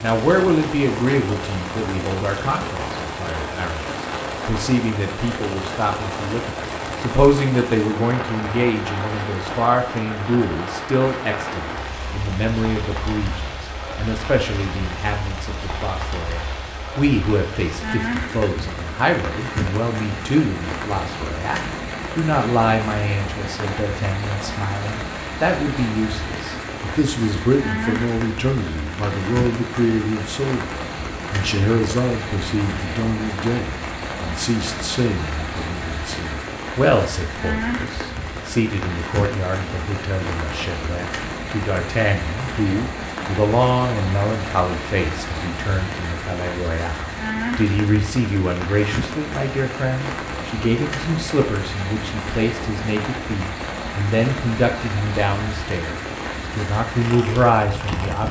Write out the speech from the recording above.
Now where will it be agreeable to you that we hold our conference? Inquired Aramis, perceiving that people were stopping to look at them, supposing that they were going to engage in one of those far-famed duels still extant in the memory of the Parisians, and especially the inhabitants of the Place Royale. We who have faced 50 foes on the highroad can well meet 2 in the Place Royale. Do not lie, my angel, said D'Artagnan, smiling. That would be useless. But this was written from all eternity by the will of the Creator of souls. And Scheherazade perceived the dawn of day, and ceased saying her permitted say. Well, said Porthos, seated in the courtyard of the Hôtel de la Chevrette, to D'Artagnan, who, with a long and melancholy face, had returned from the Palais Royal. Did he receive you ungraciously, my dear friend? She gave him some slippers in which he placed his naked feet, and then conducted him down the stairs. She could not remove her eyes from the